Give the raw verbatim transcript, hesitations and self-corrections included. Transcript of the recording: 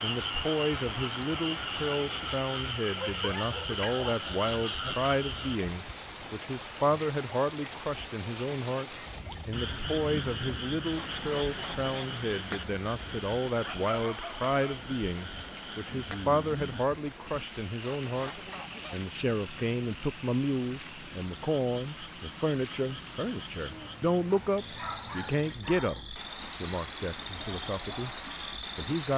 and the poise of his little curl-crowned head did denote all that wild pride of being which his father had hardly crushed in his own heart. In the poise of his little curl-crowned head did denote all that wild pride of being which his father had hardly crushed in his own heart. And the sheriff came and took my mule and my corn and furniture. Furniture? Don't look up, you can't get up, remarked Jackson philosophically. But he's got